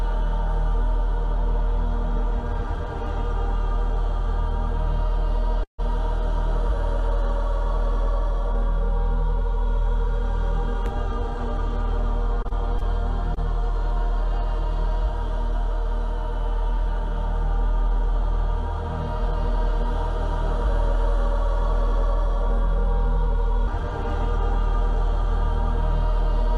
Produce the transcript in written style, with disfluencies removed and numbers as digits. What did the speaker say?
(no speech)